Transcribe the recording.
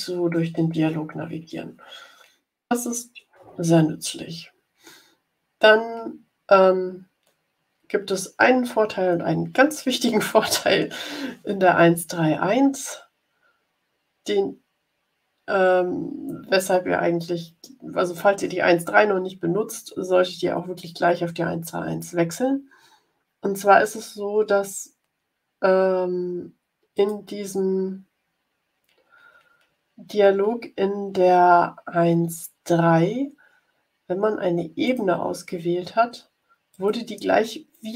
so durch den Dialog navigieren. Das ist sehr nützlich. Dann gibt es einen Vorteil und einen ganz wichtigen Vorteil in der 1.3.1, weshalb ihr eigentlich, also falls ihr die 1.3 noch nicht benutzt, solltet ihr auch wirklich gleich auf die 1.3.1 wechseln. Und zwar ist es so, dass in diesem Dialog in der 1.3, wenn man eine Ebene ausgewählt hat, wurde die gleich wie